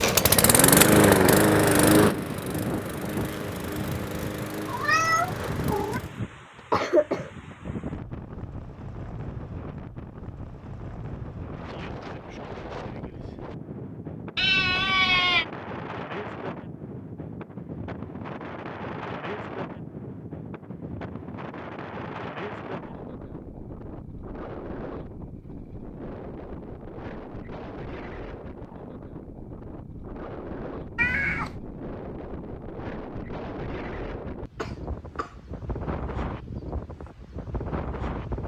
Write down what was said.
(no speech)